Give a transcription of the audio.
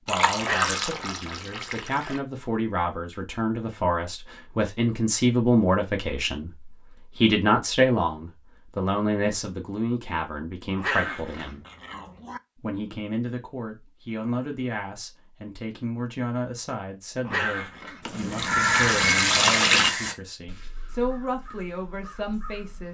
Followed by the Sufis' measures, the captain of the 40 robbers returned to the forest with inconceivable mortification. He did not stay long. The loneliness of the gloomy cavern became frightful to him. When he came into the court, he unloaded the ass, and taking Morgiana aside, said to her, "You must observe an inviolable secrecy so roughly over some faces.